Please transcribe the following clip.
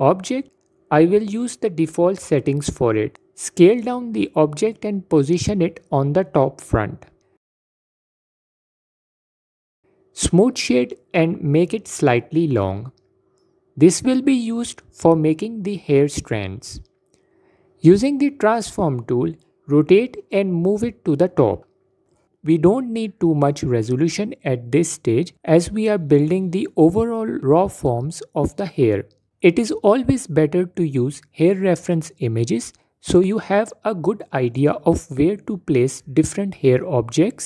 object, I will use the default settings for it. Scale down the object and position it on the top front. Smooth shade and make it slightly long. This will be used for making the hair strands. Using the transform tool, rotate and move it to the top. We don't need too much resolution at this stage as we are building the overall raw forms of the hair. It is always better to use hair reference images so you have a good idea of where to place different hair objects